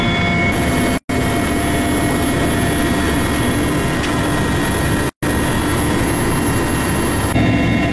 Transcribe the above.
(no speech)